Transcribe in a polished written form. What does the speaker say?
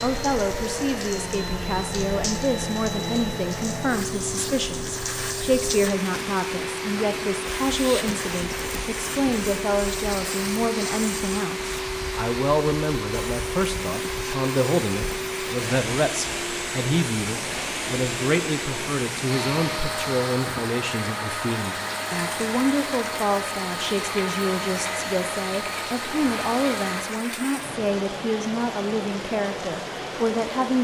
Othello perceived the escaping Cassio, and this, more than anything, confirms his suspicions. Shakespeare has not taught this, and yet this casual incident explains Othello's jealousy more than anything else. I well remember that my first thought, upon beholding it, was that Retz, had he viewed it, would have greatly preferred it to his own pictorial incarnations of the theme. The wonderful Falstaff, Shakespeare's eulogists will say, of whom at all events one cannot say that he is not a living character, or that having